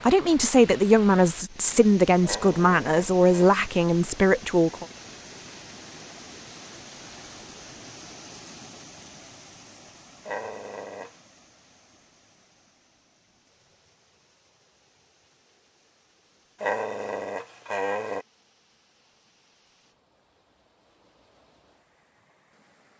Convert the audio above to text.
I don't mean to say that the young man has sinned against good manners or is lacking in spiritual